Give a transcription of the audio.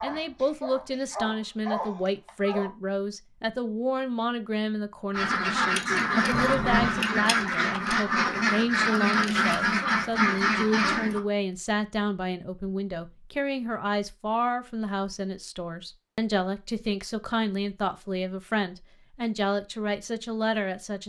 and they both looked in astonishment at the white, fragrant rose, at the worn monogram in the corners of the sheets, at the little bags of lavender and purple ranged along the shelves. Suddenly, Julie turned away and sat down by an open window, carrying her eyes far from the house and its stores. Angelic to think so kindly and thoughtfully of a friend. Angelic to write such a letter at such